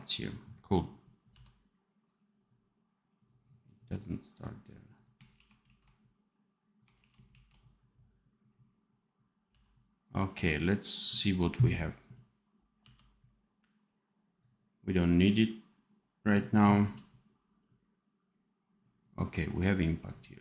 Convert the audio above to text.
It's here. Cool. It doesn't start there. Okay, let's see what we have. We don't need it right now. Okay, we have impact here.